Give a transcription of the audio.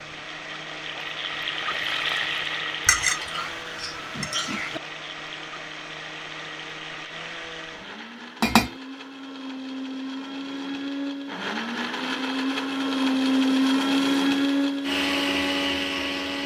(no speech)